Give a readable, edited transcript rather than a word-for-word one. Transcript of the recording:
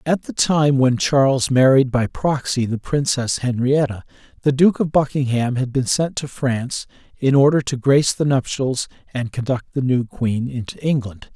At the time when Charles married by proxy the Princess Henrietta, the Duke of Buckingham had been sent to France in order to grace the nuptials and conduct the new queen into England.